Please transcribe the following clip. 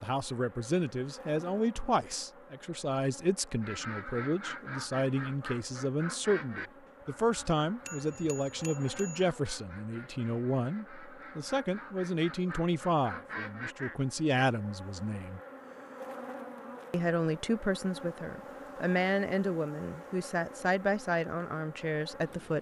The House of Representatives has only twice exercised its conditional privilege of deciding in cases of uncertainty. The first time was at the election of Mr. Jefferson in 1801. The second was in 1825, when Mr. Quincy Adams was named. She had only 2 persons with her, a man and a woman, who sat side by side on armchairs at the foot